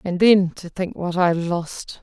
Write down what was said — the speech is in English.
And then to think what I lost